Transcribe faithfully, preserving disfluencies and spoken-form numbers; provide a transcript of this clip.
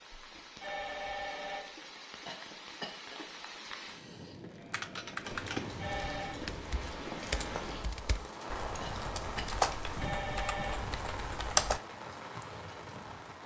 (no speech)